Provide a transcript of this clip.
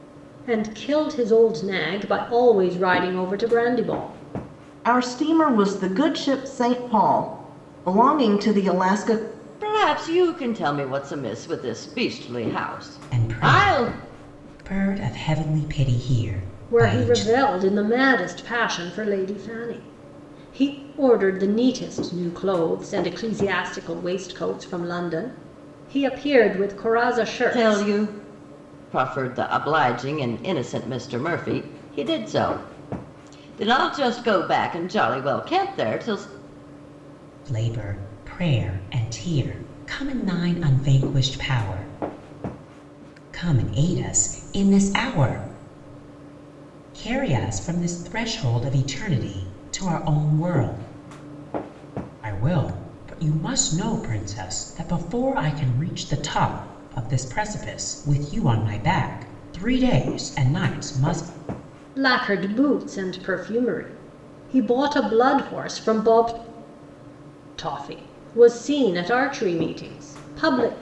and killed his old nag by always riding over to Brandyball. Our steamer was the good ship St. Paul, belonging to the Alaska. Perhaps you can tell me what's amiss with this beastly house. And bird of heavenly pity here, where he revelled in the maddest passion for Lady Fanny. He ordered the neatest new clothes and ecclesiastical waistcoats from London. He appeared with corazza shirts. Tell you, proffered the obliging and innocent Mr. Murphy. He did so. Then I'll just go back and jolly well camp there till... Labor, prayer, and tear come in thine unvanquished power. Come and aid us in this hour. Carry us from this threshold of eternity to our own world. I will, but you must know, Princess, that before I can reach the top of this precipice with you on my back, 3 days and nights must... Lacquered boots and perfumery. He bought a blood horse from Bob Toffee, was seen at archery meetings, public